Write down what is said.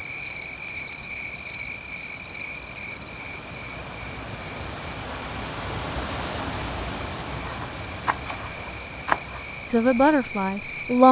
Of a butterfly